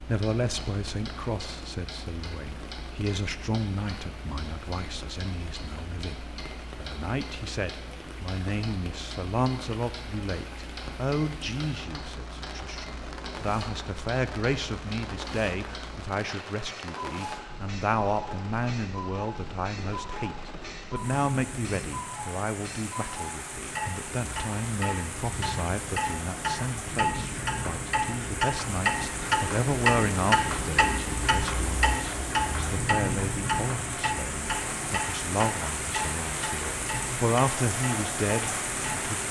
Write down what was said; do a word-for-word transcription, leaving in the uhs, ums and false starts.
Nevertheless, by Saint Cross, said Sir Lorraine, he is a strong knight of mine advice, as any is now living. The knight, he said, my name is Sir Lancelot du Lake. Oh, Jesu, said Sir Tristram, thou hast a fair grace of me this day, that I should rescue thee, and thou art the man in the world that I most hate. But now make thee ready, for I will do battle with thee. And at that time Merlin prophesied that in that same place should fight two of the best knights that ever were in Arthur's days in the Westlands, was the fair lady Oriflamme, that was loved unto Sir Lancelot. For after he was dead, it was